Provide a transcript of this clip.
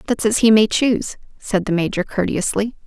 that says he may choose," said the Major courteously.